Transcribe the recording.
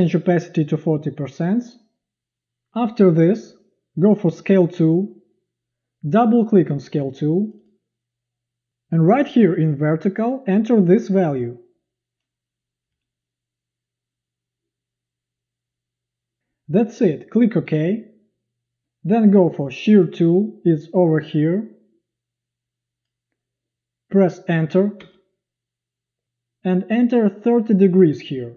change opacity to 40%. After this, go for Scale tool, double-click on Scale tool, and right here in vertical enter this value. That's it, click OK. Then go for Shear tool, it's over here. Press Enter and enter 30 degrees here.